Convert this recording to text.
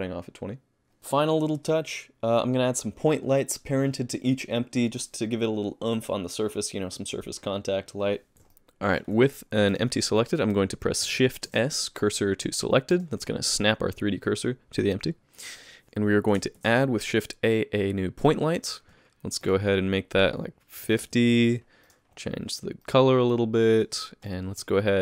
off at 20. Final little touch, I'm going to add some point lights parented to each empty just to give it a little oomph on the surface, you know, some surface contact light. Alright, with an empty selected, I'm going to press Shift-S, cursor to selected. That's going to snap our 3D cursor to the empty. And we are going to add with Shift-A new point lights. Let's go ahead and make that like 50, change the color a little bit, and let's go ahead